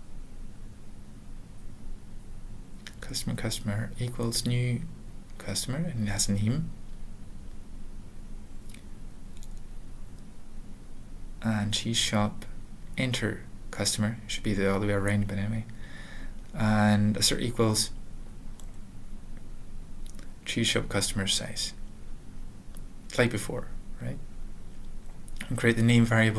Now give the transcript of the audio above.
customer equals new customer, and it has a name. And Cheese Shop enter customer, should be the other way around, but anyway. And assert equals Cheese Shop customer size, like before, right? And create the name variable